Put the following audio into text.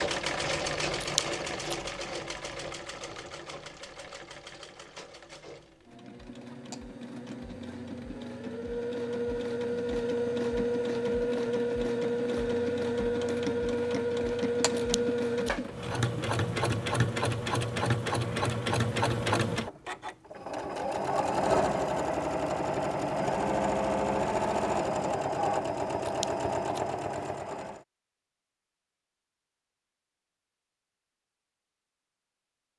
(no speech)